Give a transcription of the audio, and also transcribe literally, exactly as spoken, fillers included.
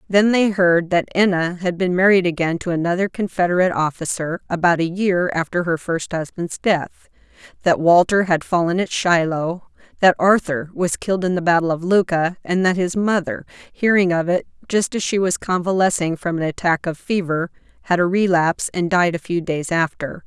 Then they heard that Enna had been married again to another Confederate officer about a year after her first husband's death, that Walter had fallen at Shiloh, that Arthur was killed in the Battle of Luka, and that his mother, hearing of it just as she was convalescing from an attack of fever, had a relapse and died a few days after.